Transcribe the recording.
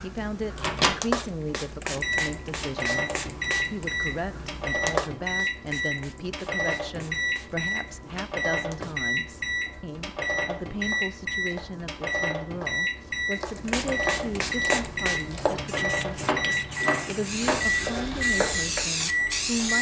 He found it increasingly difficult to make decisions. He would correct and alter back and then repeat the correction perhaps half a dozen times. Of the painful situation of this young girl was submitted to different parties that could be trusted with a view of finding a person who might